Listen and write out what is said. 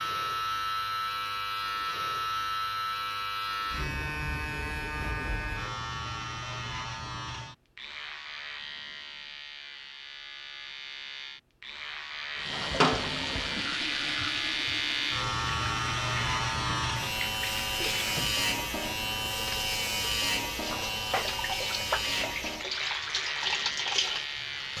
(no speech)